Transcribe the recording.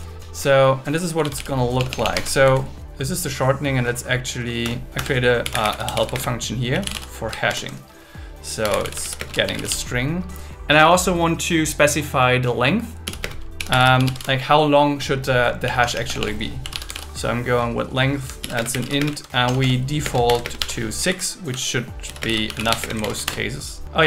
So, and this is what it's gonna look like. So this is the shortening, and it's actually, I created a helper function here for hashing. So it's getting the string. And I also want to specify the length, like how long should the hash actually be. So I'm going with length, that's an int, and we default to 6, which should be enough in most cases. Oh